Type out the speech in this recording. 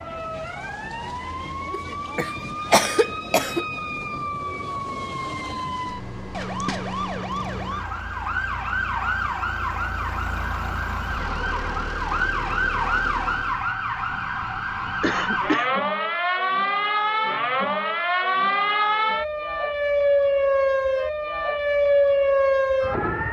(no speech)